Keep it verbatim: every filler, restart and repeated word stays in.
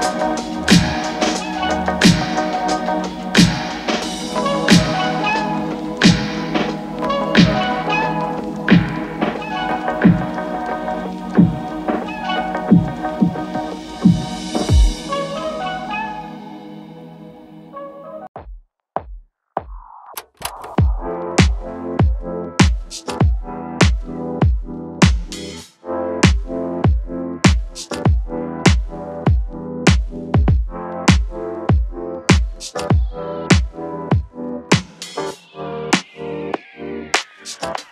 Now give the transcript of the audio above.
(no speech)